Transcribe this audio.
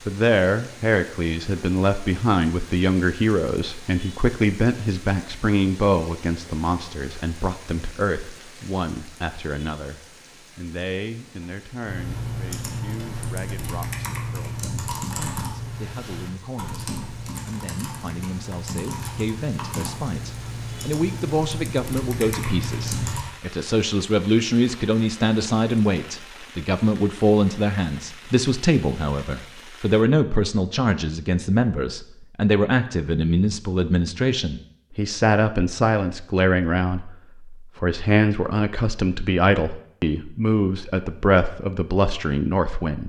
But there Heracles had been left behind with the younger heroes, and he quickly bent his back-springing bow against the monsters and brought them to earth, one after another. And they, in their turn, raised huge, ragged rocks and hurled them. They huddled in the corners, and then, finding themselves safe, gave vent to their spite. In a week, the Bolshevik government will go to pieces. If the socialist revolutionaries could only stand aside and wait, the government would fall into their hands. This was tabled, however, for there were no personal charges against the members, and they were active in the municipal administration. He sat up in silence, glaring round, for his hands were unaccustomed to be idle. He moves at the breath of the blustering north wind.